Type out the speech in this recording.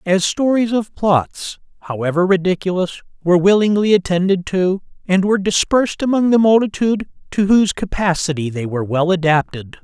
as stories of plots, however ridiculous, were willingly attended to, and were dispersed among the multitude to whose capacity they were well adapted.